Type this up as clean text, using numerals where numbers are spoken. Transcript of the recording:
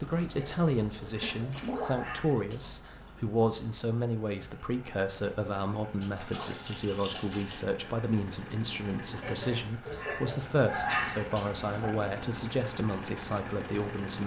The great Italian physician, Sanctorius, who was in so many ways the precursor of our modern methods of physiological research by the means of instruments of precision, was the first, so far as I am aware, to suggest a monthly cycle of the organism